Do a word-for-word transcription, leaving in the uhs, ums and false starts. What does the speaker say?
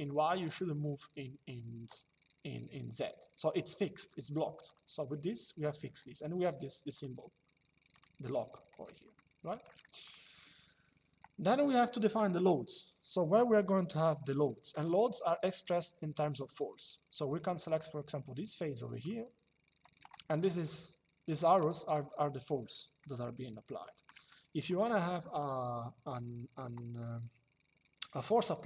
in Y, you shouldn't move in, in, in, in Z. So it's fixed, it's blocked. So with this, we have fixed this, and we have this, this symbol, the lock over here, right? Then we have to define the loads. So where we are going to have the loads, and loads are expressed in terms of force. So we can select, for example, this phase over here, and this is these arrows are, are the force that are being applied. If you want to have a, an, an, uh, a force applied